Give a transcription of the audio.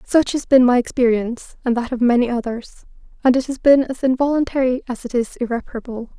Such has been my experience, and that of many others, and it has been as involuntary as it is irreparable.